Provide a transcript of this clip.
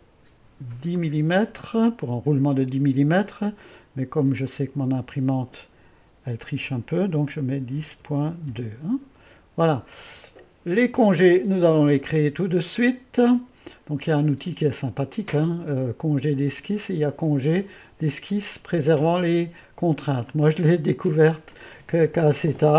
10 mm pour un roulement de 10 mm, mais comme je sais que mon imprimante elle triche un peu, donc je mets 10.2. Hein. Voilà. Les congés, nous allons les créer tout de suite. Donc il y a un outil qui est sympathique, hein, congé d'esquisse, et il y a congé d'esquisse préservant les contraintes. Moi je l'ai découverte qu'assez tard.